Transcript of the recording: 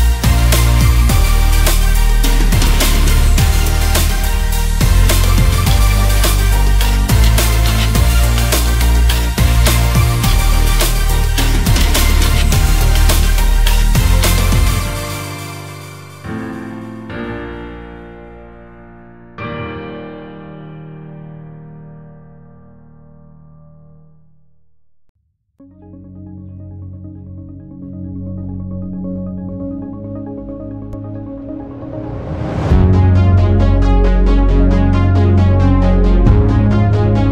(no speech)